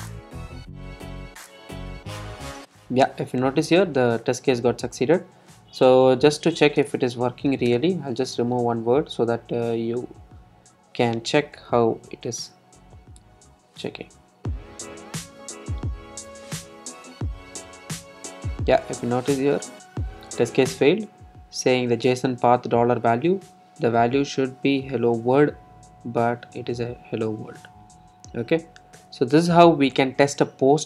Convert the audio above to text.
Yeah, if you notice here, the test case got succeeded. So just to check if it is working really, I'll just remove one word so that you can check how it is checking. Yeah, if you notice here, test case failed, saying the JSON path $value, the value should be hello world, but it is a hello world. Okay, so this is how we can test a post